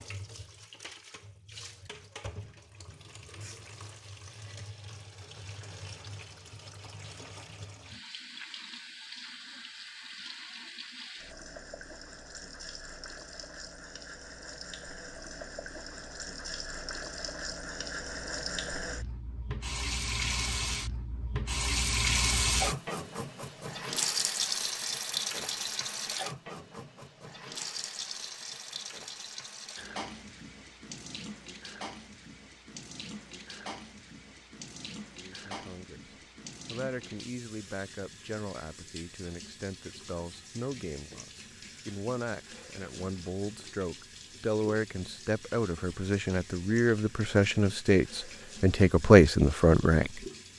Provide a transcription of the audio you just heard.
The latter can easily back up general apathy to an extent that spells no game loss. In one act, and at one bold stroke, Delaware can step out of her position at the rear of the procession of states and take a place in the front rank.